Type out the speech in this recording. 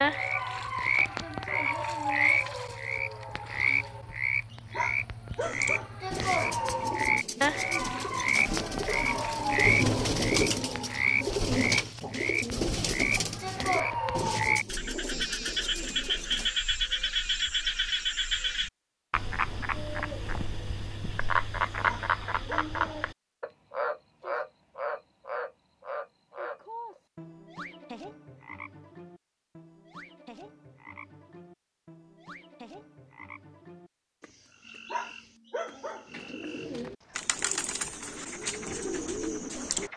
(no speech)